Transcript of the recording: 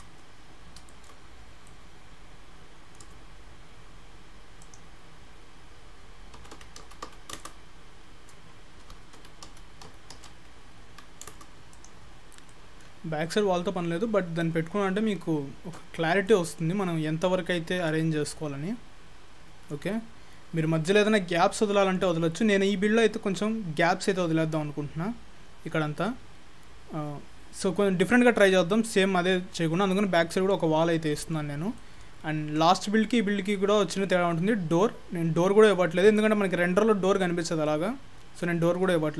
Back side వాల్తో పని లేదు, but దాన్ని పెట్టుకున్నారంటే మీకు ఒక క్లారిటీ వస్తుంది మనం ఎంతవరకు అయితే అరేంజ్ చేసుకోవాలని. ఓకే, మీరు మధ్యలో ఏదైనా గ్యాప్స్ వదలాలంటే వదలొచ్చు. నేను ఈ బిల్డ్లో అయితే కొంచెం గ్యాప్స్ అయితే వదిలేద్దాం అనుకుంటున్నా ఇక్కడంతా. సో కొంచెం డిఫరెంట్గా ట్రై చేద్దాం, సేమ్ అదే చేయకుండా. అందుకని బ్యాక్ సైడ్ కూడా ఒక వాల్ అయితే ఇస్తున్నాను నేను. అండ్ లాస్ట్ బిల్డ్కి ఈ బిల్డ్కి కూడా చిన్న తేడా ఉంటుంది. డోర్ నేను డోర్ కూడా ఇవ్వట్లేదు, ఎందుకంటే మనకి రెండర్లో డోర్ కనిపిస్తుంది అలాగా. సో నేను డోర్ కూడా ఇవ్వట్లేదు.